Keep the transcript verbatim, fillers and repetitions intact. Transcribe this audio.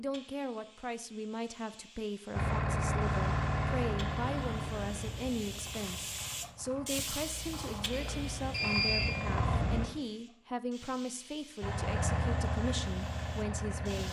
Don't care what price we might have to pay for a fox's liver. Pray, buy one for us at any expense. So they pressed him to exert himself on their behalf, and he, having promised faithfully to execute the commission, went his way.